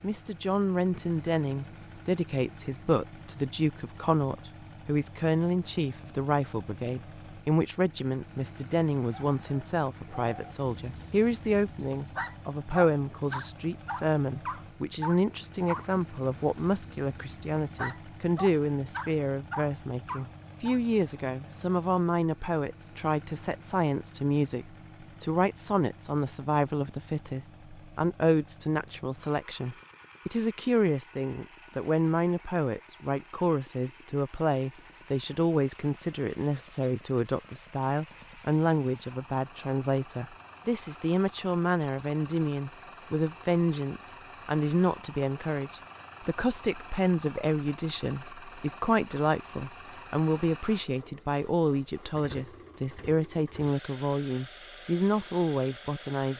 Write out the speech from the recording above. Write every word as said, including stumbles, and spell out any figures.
Mister John Renton Denning dedicates his book to the Duke of Connaught, who is Colonel-in-Chief of the Rifle Brigade, in which regiment Mister Denning was once himself a private soldier. Here is the opening of a poem called A Street Sermon, which is an interesting example of what muscular Christianity can do in the sphere of verse-making. A few years ago, some of our minor poets tried to set science to music, to write sonnets on the survival of the fittest, and odes to natural selection. It is a curious thing that when minor poets write choruses to a play, they should always consider it necessary to adopt the style and language of a bad translator. This is the immature manner of Endymion, with a vengeance, and is not to be encouraged. The caustic pens of erudition is quite delightful, and will be appreciated by all Egyptologists. This irritating little volume is not always botanizing.